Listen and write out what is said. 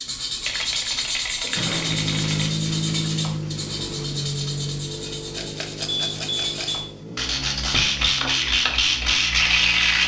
(no speech)